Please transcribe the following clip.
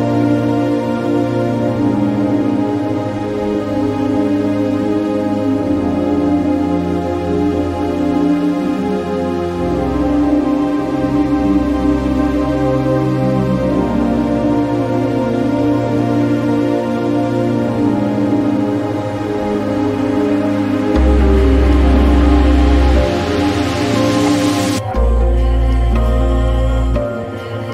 (no speech)